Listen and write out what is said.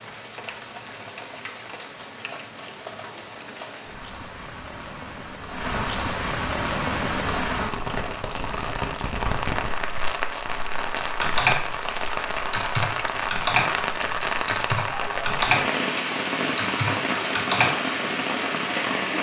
(no speech)